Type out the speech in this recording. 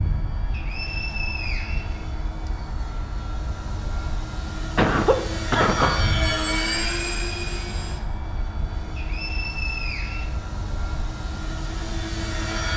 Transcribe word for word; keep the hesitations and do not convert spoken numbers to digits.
(no speech)